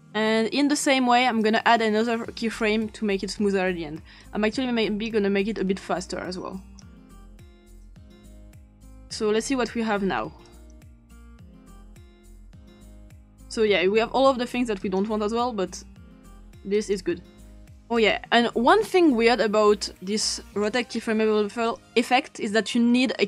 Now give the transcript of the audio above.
And in the same way, I'm gonna add another keyframe to make it smoother at the end. I'm actually maybe gonna make it a bit faster as well. So let's see what we have now. So yeah, we have all of the things that we don't want as well, but this is good. Oh yeah, and one thing weird about this rotate keyframeable effect is that you need a